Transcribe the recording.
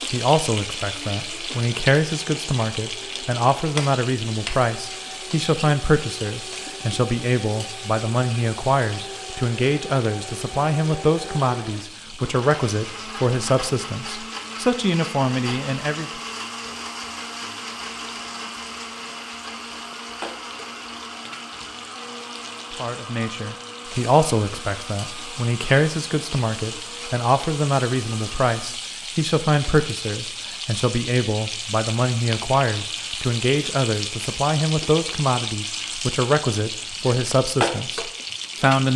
He also expects that, when he carries his goods to market and offers them at a reasonable price, he shall find purchasers, and shall be able, by the money he acquires, to engage others to supply him with those commodities which are requisite for his subsistence. Such uniformity in every part of nature. He also expects that, when he carries his goods to market and offers them at a reasonable price, he shall find purchasers, and shall be able, by the money he acquires, to engage others to supply him with those commodities which are requisite for his subsistence. Found in